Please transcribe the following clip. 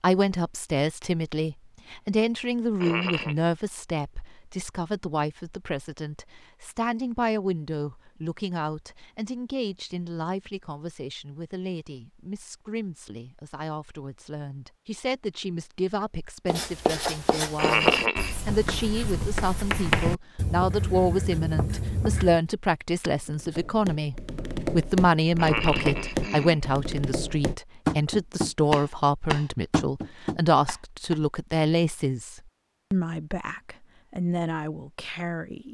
I went upstairs timidly, and entering the room with nervous step, discovered the wife of the President, standing by a window, looking out, and engaged in lively conversation with a lady, Miss Grimsley, as I afterwards learned. She said that she must give up expensive dressing for a while, and that she, with the Southern people, now that war was imminent, must learn to practice lessons of economy. With the money in my pocket, I went out in the street, entered the store of Harper and Mitchell, and asked to look at their laces. My back, and then I will carry